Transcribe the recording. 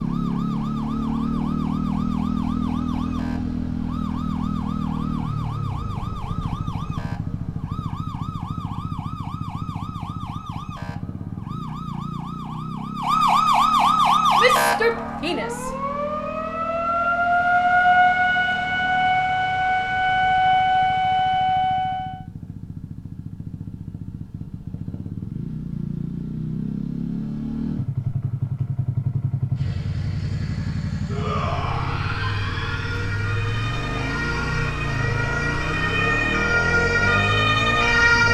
Mr. Penis.